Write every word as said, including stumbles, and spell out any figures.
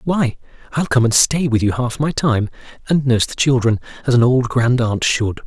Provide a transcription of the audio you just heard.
Why, I'll come and stay with you half my time, and nurse the children, as an old grand-aunt should.